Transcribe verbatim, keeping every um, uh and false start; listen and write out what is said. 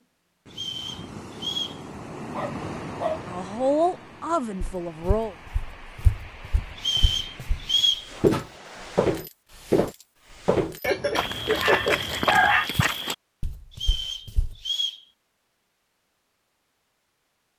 A whole oven full of rolls.